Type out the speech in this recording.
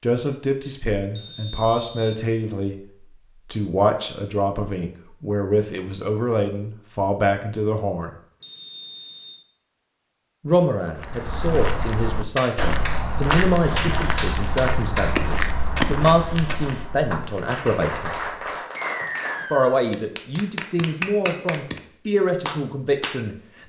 Joseph dipped his pen, and paused meditatively to watch a drop of ink, wherewith it was overladen, fall back into the horn. Romerin had sought in his recital to minimise differences in circumstances, but Marston seemed bent on aggravating. Far away that you did things more from theoretical conviction